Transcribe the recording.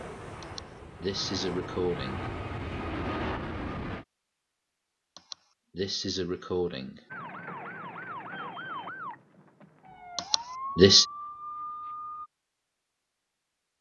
This is a recording. This is a recording. This